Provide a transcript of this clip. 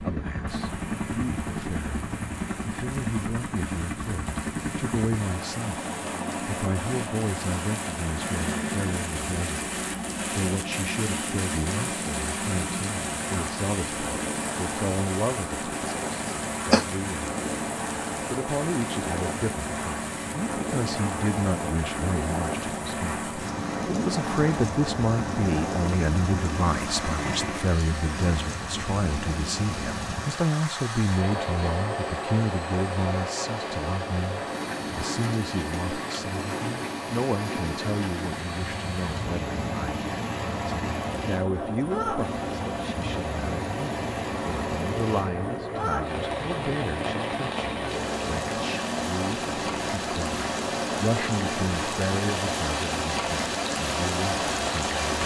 Alas, you prefer. The fairy who brought me here first took away my sight, but by her voice I recognized her as the fairy in the desert. For what she should have killed me out for, I can't tell. When I saw this boy, I fell in love with this princess. But upon each it had a different effect. Not because he did not wish very much to escape, but he was afraid that this might be only a new device by which the fairy of the desert was trying to deceive him. Must I also be made to know that the king of the gold mines ceased to love me as soon as he lost sight of me? No one can tell you what you wish to know better than I can. Now, if you will promise that she shall marry me, then the lions, tigers, or bears shall kiss you, wretch, you, and die, rushing between the fairy of the desert and the prince, and your life.